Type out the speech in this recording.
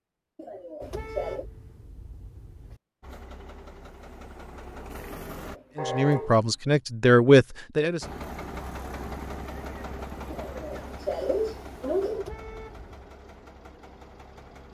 Engineering problems connected therewith that Edison...